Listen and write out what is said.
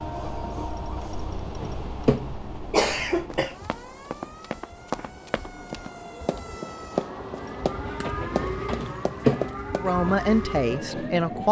Aroma and taste in a